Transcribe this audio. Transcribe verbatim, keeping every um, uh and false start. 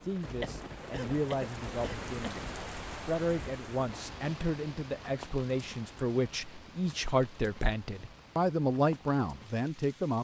Seeing this and realizing his opportunity, Frederick at once entered into the explanations for which each heart there panted. Fry them a light brown, then take them up